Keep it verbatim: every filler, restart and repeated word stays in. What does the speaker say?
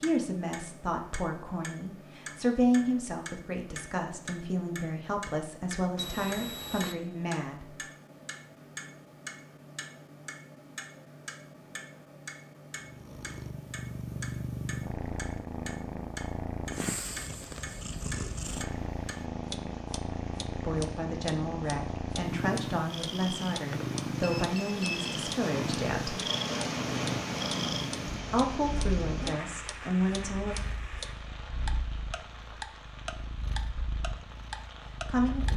Here's a mess, thought poor Corny, surveying himself with great disgust and feeling very helpless, as well as tired, hungry, and mad. Spoiled by the general wreck, and trudged on with less ardor, though by no means discouraged yet. I'll pull through like this, and when it's all coming